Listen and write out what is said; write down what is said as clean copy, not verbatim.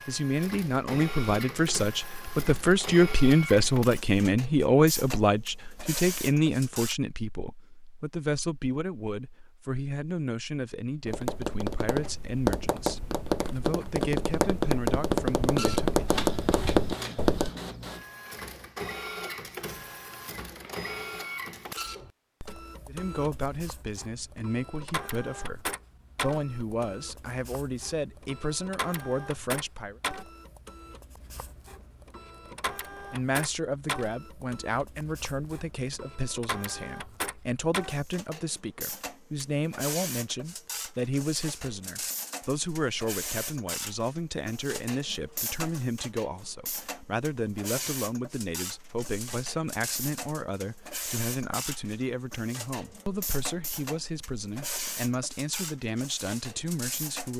His humanity not only provided for such, but the first European vessel that came in, he always obliged to take in the unfortunate people, let the vessel be what it would, for he had no notion of any difference between pirates and merchants. The vote they gave Captain Penruddock, from whom they took it. Bid him go about his business and make what he could of her. Bowen, who was, I have already said, a prisoner on board the French pirate, and master of the Grab, went out and returned with a case of pistols in his hand, and told the captain of the Speaker, whose name I won't mention, that he was his prisoner. Those who were ashore with Captain White, resolving to enter in this ship, determined him to go also, rather than be left alone with the natives, hoping, by some accident or other, to have an opportunity of returning home. Though the purser, he was his prisoner, and must answer the damage done to 2 merchants who were